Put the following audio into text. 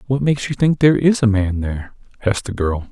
What makes you think there is a man there?" asked the girl.